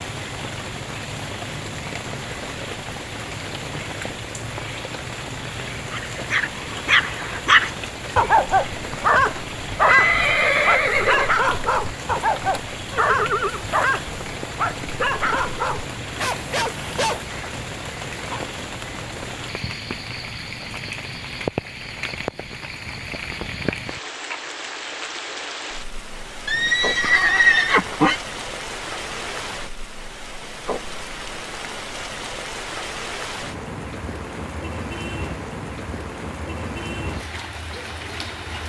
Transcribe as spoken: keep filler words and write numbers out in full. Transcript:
(no speech)